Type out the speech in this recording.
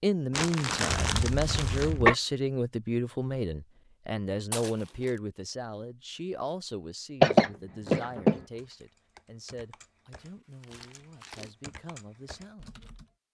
In the meantime, the messenger was sitting with the beautiful maiden, and as no one appeared with the salad, she also was seized with a desire to taste it, and said, "I don't know what has become of the salad."